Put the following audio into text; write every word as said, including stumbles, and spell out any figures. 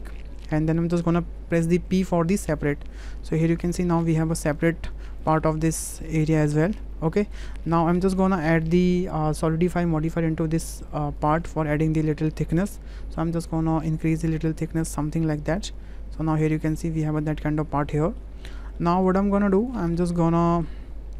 and then I'm just gonna press the P for the separate. So here you can see now we have a separate part of this area as well. Okay, now I'm just gonna add the uh, solidify modifier into this uh, part for adding the little thickness. So I'm just gonna increase the little thickness, something like that. So now here you can see we have a, that kind of part here. Now what I'm gonna do, I'm just gonna